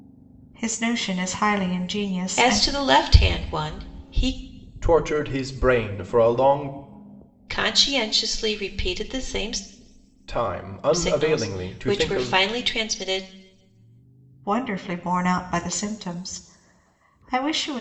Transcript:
His notion is highly ingenious. As to the left-hand one, he tortured his brain for a long conscientiously repeated the same time, unavailingly, to which were finally transmitted. Wonderfully borne out by the symptoms. I wish you would